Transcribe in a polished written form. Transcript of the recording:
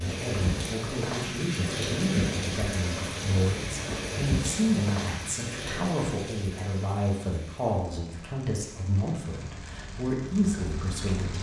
It seemed that such powerful aid had arrived for the cause of the Countess of Montfort were easily persuaded to